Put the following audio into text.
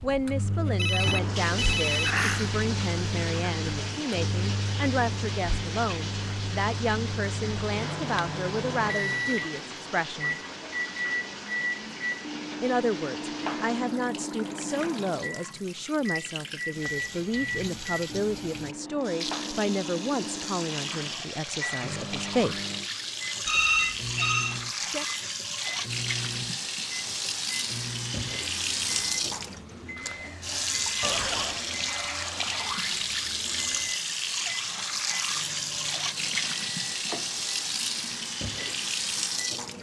When Miss Belinda went downstairs to superintend Marianne in the tea-making and left her guest alone, that young person glanced about her with a rather dubious expression. In other words, I have not stooped so low as to assure myself of the reader's belief in the probability of my story by never once calling on him for the exercise of his faith.